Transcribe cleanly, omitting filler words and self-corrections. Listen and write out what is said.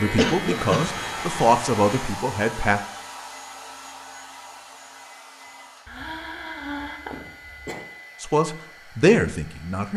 the people because the thoughts of other people had passed. Was their thinking, not